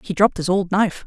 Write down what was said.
He dropped his old knife.